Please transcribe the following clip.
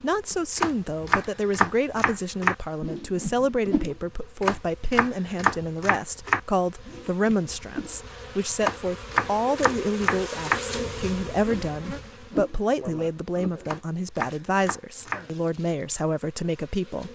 Not so soon, though, but that there was a great opposition in the Parliament to a celebrated paper put forth by Pym and Hampden and the rest, called the Remonstrance, which set forth all the illegal acts that the King had ever done, but politely laid the blame of them on his bad advisers. Lord Mayors, however, to make a people.